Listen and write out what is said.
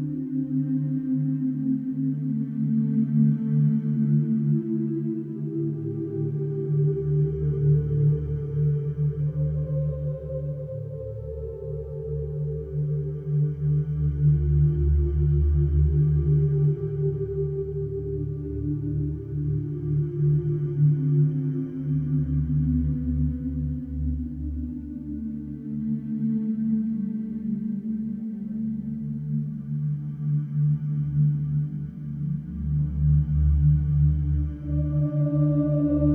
(no speech)